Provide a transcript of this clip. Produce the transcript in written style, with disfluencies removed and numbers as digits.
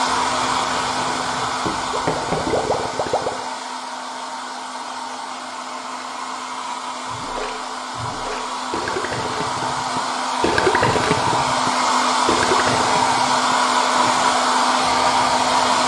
(no speech)